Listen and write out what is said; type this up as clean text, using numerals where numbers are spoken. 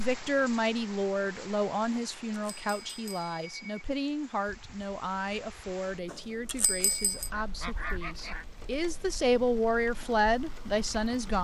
Victor, mighty lord, low on his funeral couch he lies. No pitying heart, no eye afford a tear to grace his obsequies. Is the sable warrior fled? Thy son is gone.